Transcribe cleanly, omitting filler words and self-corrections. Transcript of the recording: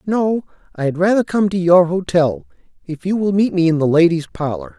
No, I'd rather come to your hotel, if you will meet me in the ladies' parlor.